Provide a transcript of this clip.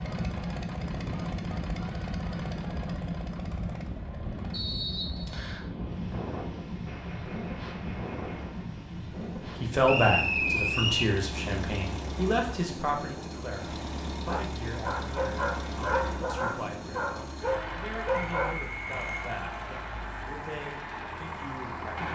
He fell back to the frontiers of Champagne. He left his property to Clara, 5 years after marriage. Let's rewind very well. Where in the world did he go with that? Would they think you